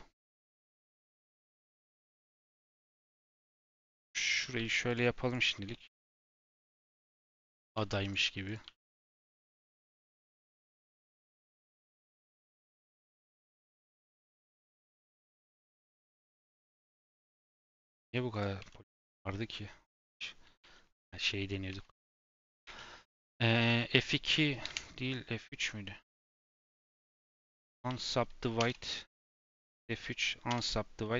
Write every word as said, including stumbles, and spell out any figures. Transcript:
Şurayı şöyle yapalım şimdilik. Adaymış gibi. Niye bu kadar vardı ki? Şey deniyorduk. Ee, F iki değil F üç müydü? Unsubdivide F üç unsubdivide